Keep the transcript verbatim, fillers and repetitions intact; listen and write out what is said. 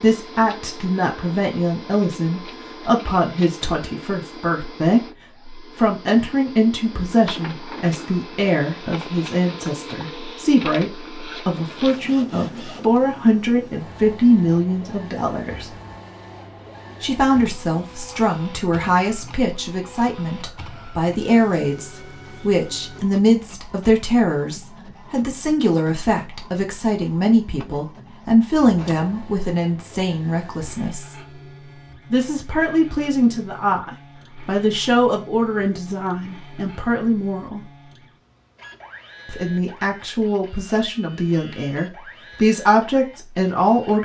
This act did not prevent young Ellison, upon his twenty-first birthday, from entering into possession as the heir of his ancestor, Seabright, of a fortune of four hundred fifty millions of dollars. She found herself strung to her highest pitch of excitement by the air raids, which, in the midst of their terrors, had the singular effect of exciting many people and filling them with an insane recklessness. This is partly pleasing to the eye, by the show of order and design, and partly moral. In the actual possession of the young heir, these objects in all order